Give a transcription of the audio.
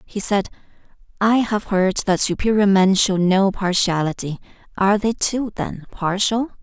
He said, "I have heard that superior men show no partiality. Are they too, then, partial?"